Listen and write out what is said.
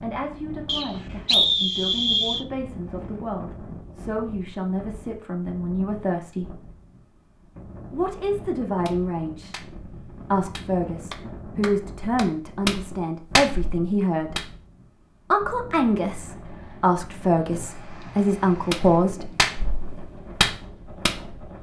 And as you declined to help in building the water basins of the world, so you shall never sip from them when you are thirsty. What is the Dividing Range? Asked Fergus, who was determined to understand everything he heard. Uncle Angus? Asked Fergus, as his uncle paused.